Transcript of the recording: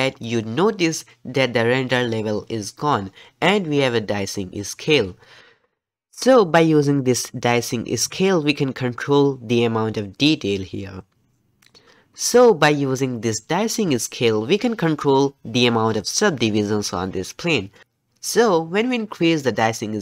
you notice that the render level is gone and we have a dicing scale. So by using this dicing scale, we can control the amount of detail here. So by using this dicing scale, we can control the amount of subdivisions on this plane. So when we increase the dicing